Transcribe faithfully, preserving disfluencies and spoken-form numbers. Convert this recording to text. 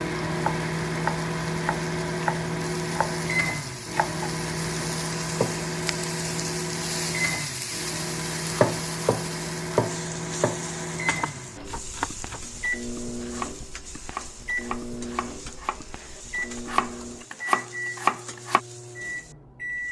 (no speech)